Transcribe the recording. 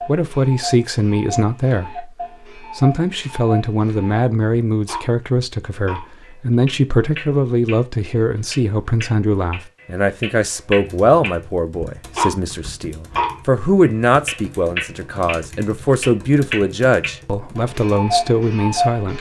What if what he seeks in me is not there? Sometimes she fell into one of the mad, merry moods characteristic of her, and then she particularly loved to hear and see how Prince Andrew laughed. "And I think I spoke well, my poor boy," says Mr. Steele. "For who would not speak well in such a cause, and before so beautiful a judge?" Left alone, still remained silent.